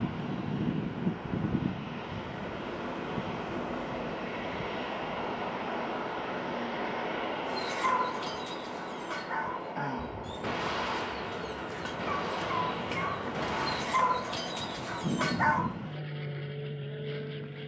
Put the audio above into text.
(no speech)